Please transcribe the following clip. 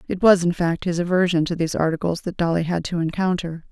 It was, in fact, his aversion to these articles that Dolly had to encounter.